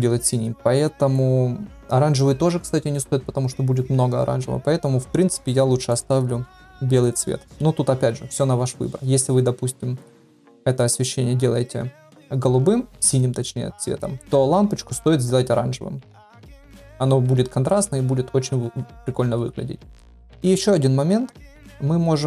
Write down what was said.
делать синий. Поэтому оранжевый тоже, кстати, не стоит, потому что будет много оранжевого. Поэтому, в принципе, я лучше оставлю белый цвет. Но тут, опять же, все на ваш выбор. Если вы, допустим, это освещение делаете голубым, синим, точнее, цветом, то лампочку стоит сделать оранжевым. Оно будет контрастно и будет очень прикольно выглядеть. И еще один момент. Мы можем